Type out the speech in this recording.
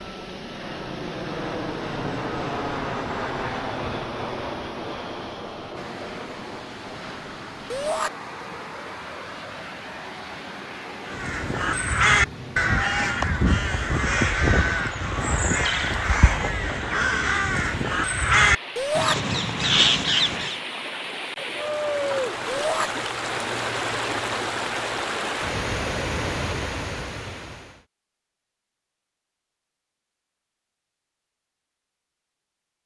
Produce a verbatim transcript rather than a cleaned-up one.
(no speech)